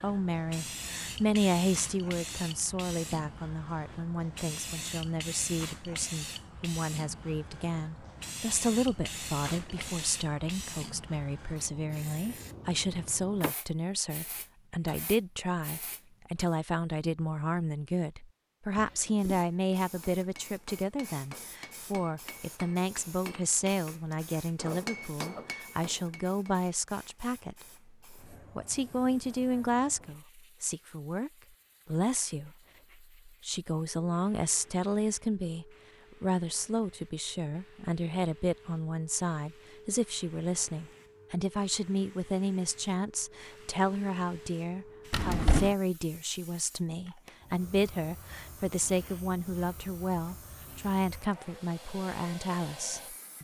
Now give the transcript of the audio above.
Oh, Mary, many a hasty word comes sorely back on the heart when one thinks one shall never see the person whom one has grieved again. Just a little bit thought of before starting, coaxed Mary perseveringly. I should have so liked to nurse her, and I did try, until I found I did more harm than good. Perhaps he and I may have a bit of a trip together then, for if the Manx boat has sailed when I get into Liverpool, I shall go by a Scotch packet. What's he going to do in Glasgow? Seek for work? Bless you. She goes along as steadily as can be, rather slow to be sure, and her head a bit on one side, as if she were listening. And if I should meet with any mischance, tell her how dear, how very dear she was to me, and bid her, for the sake of one who loved her well, try and comfort my poor Aunt Alice.